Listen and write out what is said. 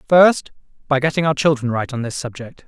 First, by getting our children right on this subject.